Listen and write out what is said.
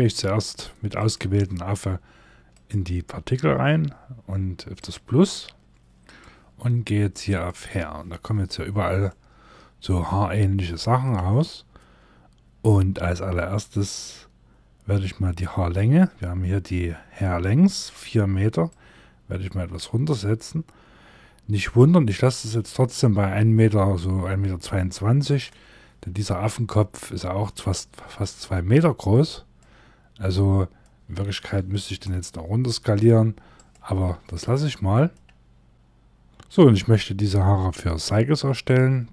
gehe ich zuerst mit ausgewählten Affe in die Partikel rein und auf das Plus und gehe jetzt hier auf Hair. Und da kommen jetzt ja überall so haarähnliche Sachen raus. Und als allererstes werde ich mal die Haarlänge, wir haben hier die Hairlengths, 4 Meter, werde ich mal etwas runtersetzen. Nicht wundern, ich lasse es jetzt trotzdem bei 1 Meter, so 1,22 Meter, denn dieser Affenkopf ist auch fast 2 Meter groß. Also in Wirklichkeit müsste ich den jetzt noch runter skalieren, aber das lasse ich mal. So, und ich möchte diese Haare für Cycles erstellen.